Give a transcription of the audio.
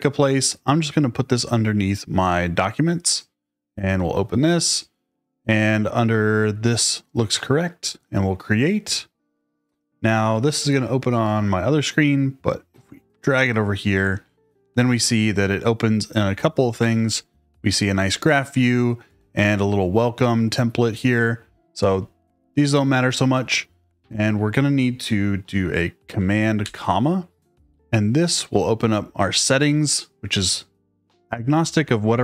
a place. I'm just going to put this underneath my documents, and we'll open this, and under this looks correct, and we'll create. Now this is going to open on my other screen, but if we drag it over here, then we see that it opens in a couple of things. We see a nice graph view and a little welcome template here. So these don't matter so much. And we're going to need to do a command comma, and this will open up our settings, which is agnostic of whatever